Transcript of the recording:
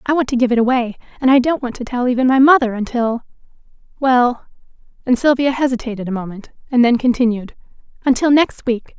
I want to give it away, and I don't want to tell even my mother until... well... And Sylvia hesitated a moment, and then continued. Until next week.